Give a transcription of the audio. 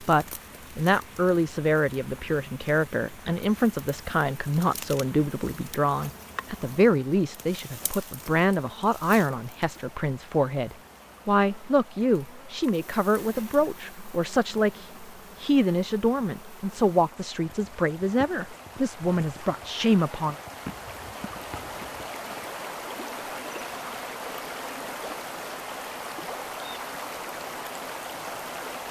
But, in that early severity of the Puritan character, an inference of this kind could not so indubitably be drawn. At the very least, they should have put the brand of a hot iron on Hester Prynne's forehead. Why, look you, she may cover it with a brooch, or such like heathenish adornment, and so walk the streets as brave as ever. This woman has brought shame upon her.